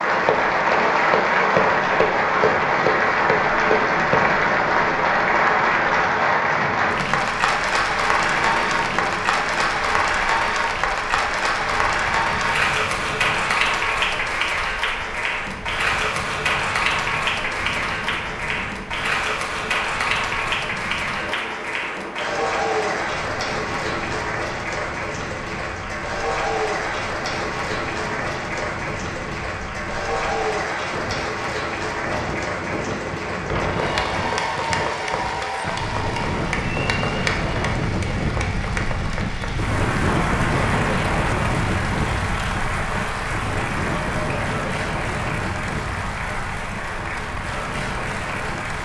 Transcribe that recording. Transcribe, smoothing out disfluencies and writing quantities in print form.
(no speech)